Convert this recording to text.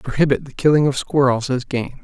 Prohibit the killing of squirrels as game.